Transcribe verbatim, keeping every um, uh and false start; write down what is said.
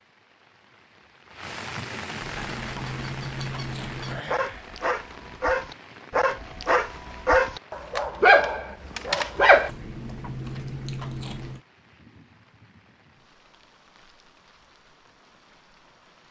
(no speech)